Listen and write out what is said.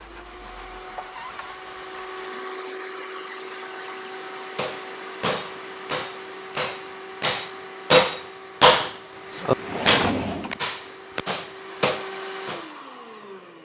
(no speech)